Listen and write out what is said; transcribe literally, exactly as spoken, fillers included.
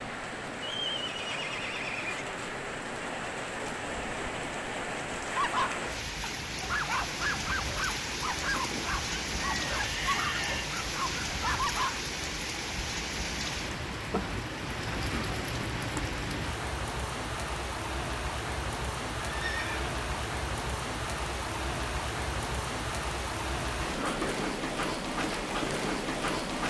(no speech)